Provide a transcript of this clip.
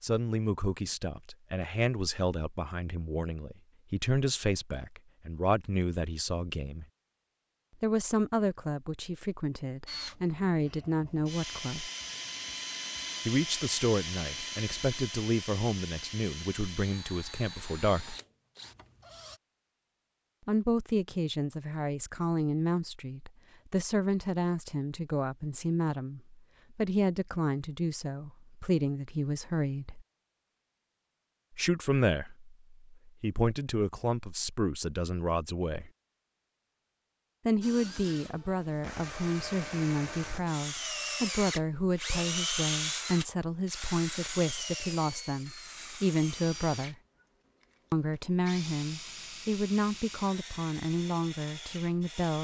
Suddenly Mukoki stopped, and a hand was held out behind him warningly. He turned his face back, and Rod knew that he saw game. There was some other club which he frequented, and Harry did not know what club. He reached the store at night and expected to leave for home the next noon, which would bring him to his camp before dark. On both the occasions of Harry's calling in Mount Street, the servant had asked him to go up and see Madame, but he had declined to do so, pleading that he was hurried. "Shoot from there." He pointed to a clump of spruce a dozen rods away. Then he would be a brother of whom Sir Hugh might be proud, a brother who would pay his way and settle his points at whist if he lost them, even to a brother. To marry him, he would not be called upon any longer to ring the bell